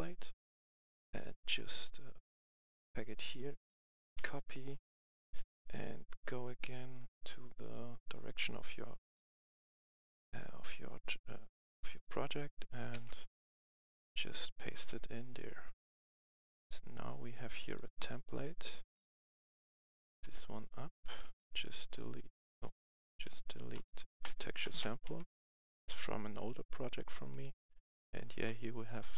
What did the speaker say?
light, and just peg it here, copy, and go again to the direction of your project and just paste it in there. So now we have here a template. This one up, just delete texture sample. It's from an older project from me, and yeah, here we have